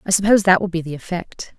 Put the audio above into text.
I suppose that will be the effect.